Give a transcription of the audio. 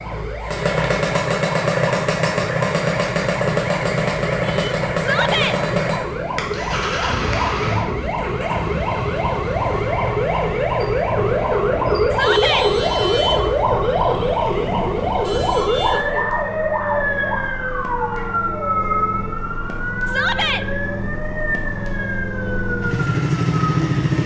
(no speech)